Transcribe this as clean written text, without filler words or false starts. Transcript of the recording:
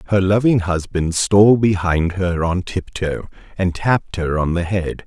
Her loving husband stole behind her on tiptoe and tapped her on the head.